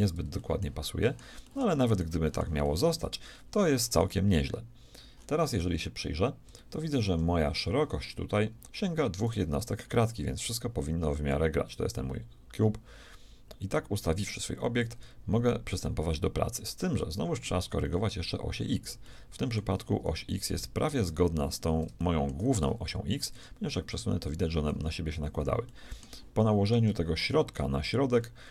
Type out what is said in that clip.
niezbyt dokładnie pasuje, no ale nawet gdyby tak miało zostać, to jest całkiem nieźle. Teraz jeżeli się przyjrzę, to widzę, że moja szerokość tutaj sięga 2 jednostek kratki, więc wszystko powinno w miarę grać. To jest ten mój cube. I tak ustawiwszy swój obiekt, mogę przystępować do pracy. Z tym, że znowuż trzeba skorygować jeszcze osię X. W tym przypadku oś X jest prawie zgodna z tą moją główną osią X, ponieważ jak przesunę, to widać, że one na siebie się nakładały. Po nałożeniu tego środka na środek